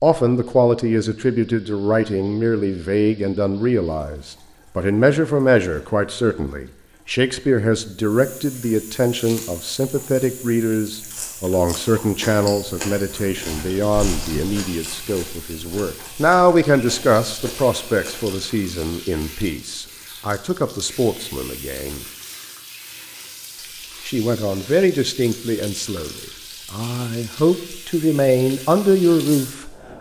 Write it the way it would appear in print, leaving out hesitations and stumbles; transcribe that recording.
Often the quality is attributed to writing merely vague and unrealized, but in Measure for Measure, quite certainly, Shakespeare has directed the attention of sympathetic readers along certain channels of meditation beyond the immediate scope of his work. Now we can discuss the prospects for the season in peace. I took up The Sportsman again. She went on very distinctly and slowly. I hope to remain under your roof